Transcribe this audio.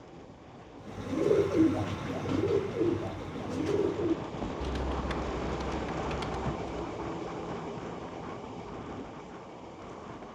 (no speech)